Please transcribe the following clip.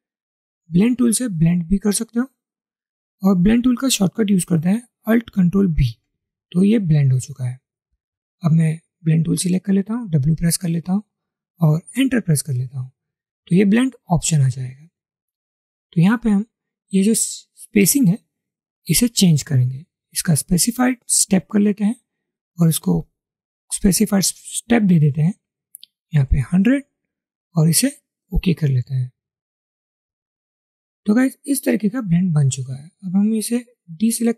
Blend tool से blend भी कर सकते हो और ब्लेंड टूल का शॉर्टकट यूज़ करते हैं Alt-Ctrl-B, तो ये ब्लेंड हो चुका है। अब मैं ब्लेंड टूल सिलेक्ट कर लेता हूँ, W प्रेस कर लेता हूँ और एंटर प्रेस कर लेता हूँ, तो ये ब्लेंड ऑप्शन आ जाएगा। तो यहाँ पे हम ये जो स्पेसिंग है इसे चेंज करेंगे, इसका स्पेसिफाइड स्टेप कर लेते हैं और इसको स्पेसिफाइड स्टेप दे देते हैं यहाँ पे 100 और इसे ओके कर लेते हैं। तो गाइस इस तरीके का ब्लेंड बन चुका है। अब हम इसे डीसिलेक्ट